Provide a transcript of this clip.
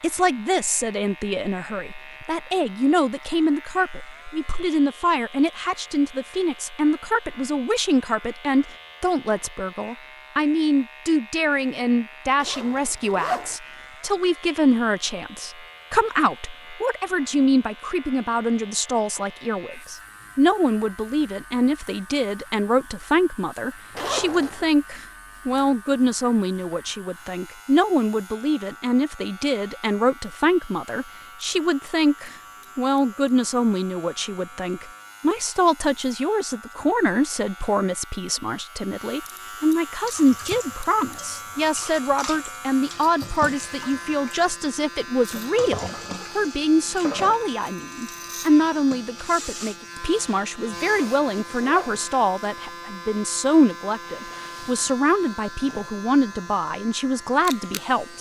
"It's like this," said Anthea in a hurry. "That egg, that came in the carpet. We put it in the fire, and it hatched into the phoenix, and the carpet was a wishing carpet, and—" "Don't let's burgle. I mean, do daring and dashing rescue acts, till we've given her a chance. Come out. Whatever do you mean by creeping about under the stalls like earwigs? No one would believe it, and if they did, and wrote to thank Mother, she would think... Well, goodness only knew what she would think. No one would believe it, and if they did, and wrote to thank Mother, she would think... Well, goodness only knew what she would think." "My stall touches yours at the corner," said poor Miss Peasmarsh timidly, "and my cousin did promise." "Yes," said Robert, "and the odd part is that you feel just as if it was real. Her being so jolly, I mean. And not only the carpet making. Peasmarsh was very willing, for now her stall, that had been so neglected, was surrounded by people who wanted to buy, and she was glad to be helped.